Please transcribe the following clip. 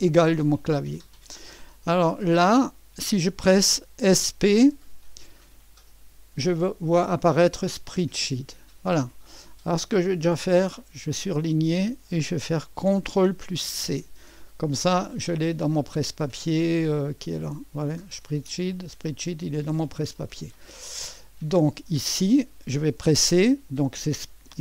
égal de mon clavier. Alors là, si je presse SP, je vois apparaître spreadsheet. Voilà. Alors ce que je vais déjà faire, je vais surligner et je vais faire CTRL plus C. Comme ça, je l'ai dans mon presse-papier qui est là. Voilà, spreadsheet, il est dans mon presse-papier. Donc ici, je vais presser, donc